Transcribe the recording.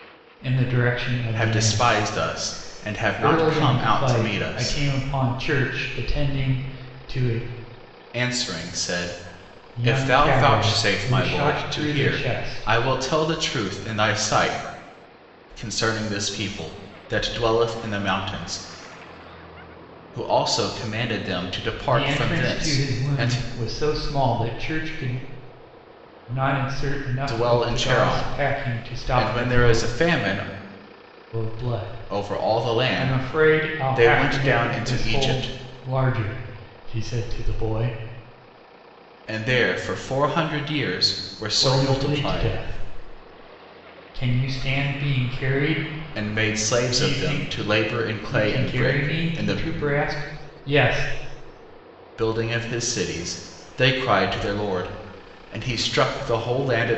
in the direction of have despised us, and have not come out to meet us. I came upon church attending to it. Answering said, If thou vouchsafe, my Lord, to hear, I will tell the truth in thy sight concerning this people that dwelleth in the mountains, who also commanded them to depart from thence. The entrance to his womb was so small that church could not insert enough dwell in Charon, packing to stop. And when there was a famine blood over all the land, I'm afraid they went down into Egypt. Larger, he said to the boy. And there for 400 years were so multiplied. Can you stand being carried? And made slaves of them to labor in clay and brick in the brass? Yes. Building of his cities. They cried to their Lord, and he struck the whole land of